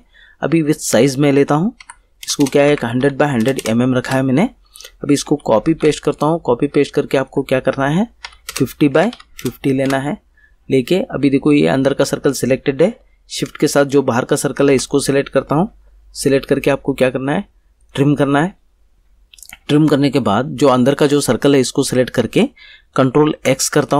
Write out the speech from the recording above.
अभी with size में लेता हूँ, इसको क्या है 100 बाय 100 mm रखा है मैंने। अभी इसको कॉपी पेस्ट करता हूँ। कॉपी पेस्ट करके आपको क्या करना है 50 बाय 50 लेना है। लेके अभी देखो ये अंदर का सर्कल सिलेक्टेड है, शिफ्ट के साथ जो बाहर का सर्कल है इसको सिलेक्ट करता हूँ। सिलेक्ट करके आपको क्या करना है ट्रिम करना है। ट्रिम करने के बाद जो अंदर का जो सर्कल है इसको सिलेक्ट करके Ctrl X करता हूँ।